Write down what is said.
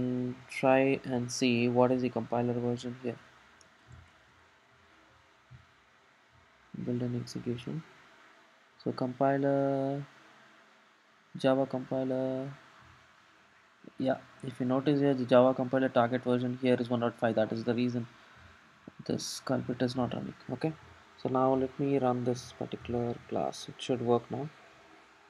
Try and see what is the compiler version here. Build an execution. So compiler, Java compiler. Yeah, if you notice here, the Java compiler target version here is 1.5. That is the reason this culprit is not running. Okay, so now let me run this particular class. It should work now.